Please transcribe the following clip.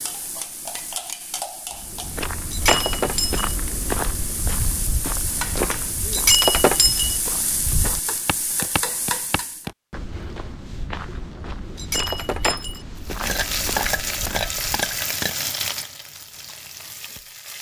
(no speech)